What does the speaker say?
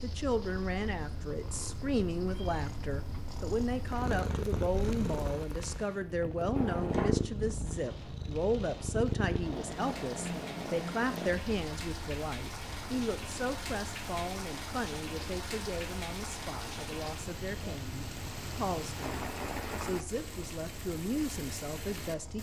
The children ran after it, screaming with laughter, but when they caught up to the rolling ball and discovered their well-known mischievous Zip rolled up so tight he was helpless, they clapped their hands with delight. He looked so crestfallen and funny that they forgave him on the spot for the loss of their candy, paused him. So Zip was left to amuse himself as best he